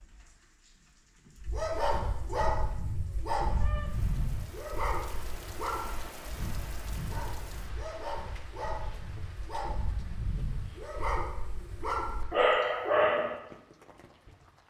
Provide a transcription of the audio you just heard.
(no speech)